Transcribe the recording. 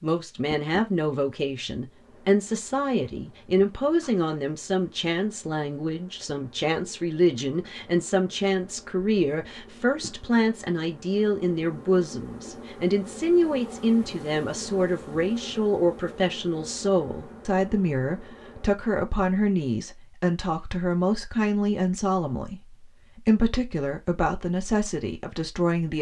Most men have no vocation, and society, in imposing on them some chance language, some chance religion, and some chance career, first plants an ideal in their bosoms, and insinuates into them a sort of racial or professional soul. Beside the mirror, took her upon her knees, and talked to her most kindly and solemnly, in particular about the necessity of destroying the